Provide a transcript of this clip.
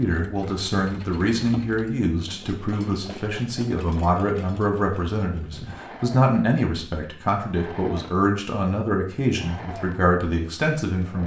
reader will discern that the reasoning here used to prove the sufficiency of a moderate number of representatives does not in any respect contradict what was urged on another occasion with regard to the extensive information